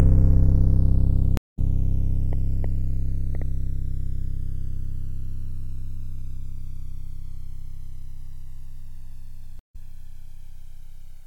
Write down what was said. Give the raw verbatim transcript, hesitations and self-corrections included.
(no speech)